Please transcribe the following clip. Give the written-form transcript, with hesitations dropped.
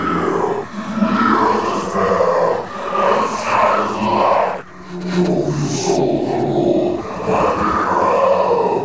(no speech)